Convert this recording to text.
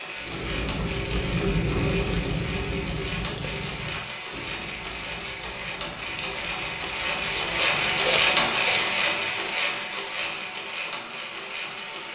(no speech)